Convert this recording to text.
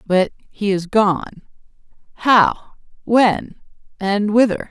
but he is gone. How? When? And whither?